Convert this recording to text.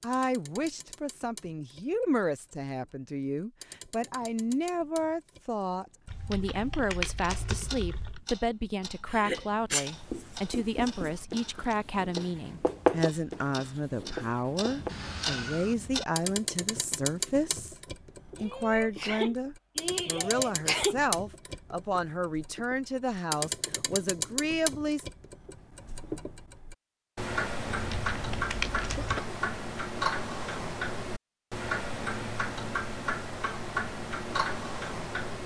I wished for something humorous to happen to you, but I never thought... When the Emperor was fast asleep, the bed began to crack loudly, and to the Empress, each crack had a meaning. Hasn't Ozma the power to raise the island to the surface? Inquired Glinda. Marilla herself, upon her return to the house, was agreeably...